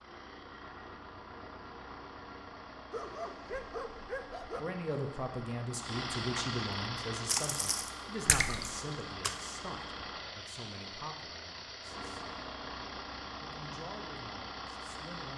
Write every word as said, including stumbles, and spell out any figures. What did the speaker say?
or any other propagandist group to which he belongs as a subject. He does not want sympathy at the start, like so many popular novelists. But the majority of novelists limit